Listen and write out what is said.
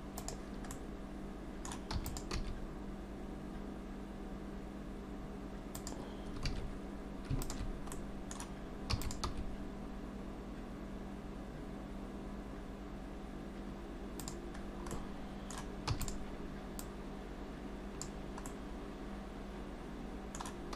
(no speech)